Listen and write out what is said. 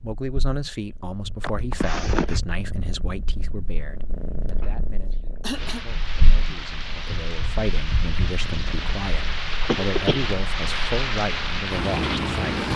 Mowgli was on his feet almost before he fell. His knife and his white teeth were bared. At that minute, he for no reason that they were fighting when he wished them to be quiet, although every wolf has full right under the law to fight.